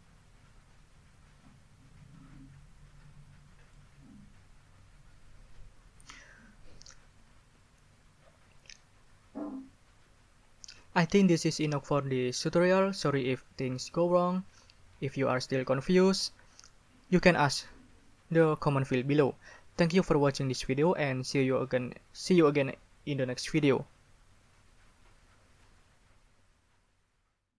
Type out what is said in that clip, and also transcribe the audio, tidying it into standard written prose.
I think this is enough for this tutorial. Sorry if things go wrong. If you are still confused, you can ask the comment field below. Thank you for watching this video and see you again in the next video.